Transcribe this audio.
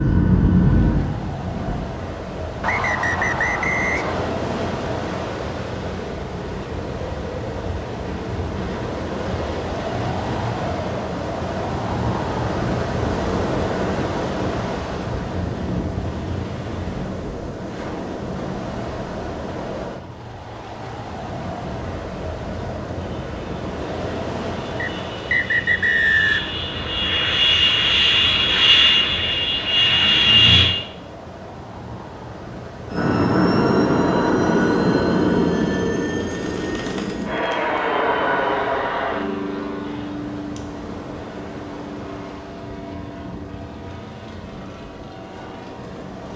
(no speech)